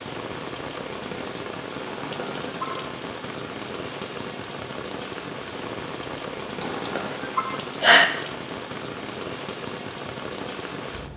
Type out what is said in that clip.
(no speech)